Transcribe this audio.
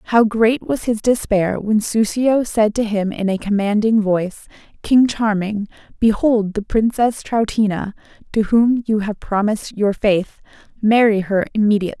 How great was his despair when Soussio said to him in a commanding voice, "King Charming, behold the Princess Troutina, to whom you have promised your faith. Marry her immediately."